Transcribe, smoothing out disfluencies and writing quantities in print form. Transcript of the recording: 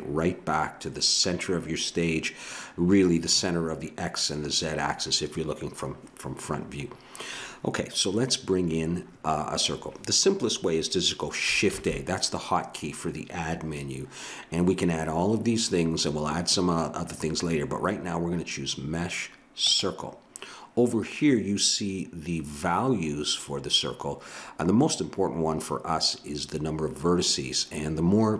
right back to the center of your stage, really the center of the X and the Z axis if you're looking from front view. Okay, so let's bring in a circle. The simplest way is to just go Shift A. That's the hotkey for the add menu. And we can add all of these things, and we'll add some other things later. But right now we're going to choose Mesh Circle. Over here you see the values for the circle. The most important one for us is the number of vertices. And the more